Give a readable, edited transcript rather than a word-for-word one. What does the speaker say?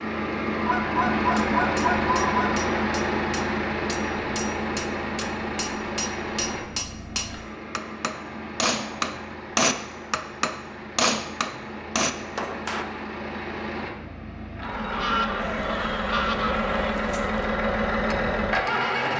(no speech)